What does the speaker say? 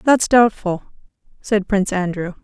"That's doubtful," said Prince Andrew.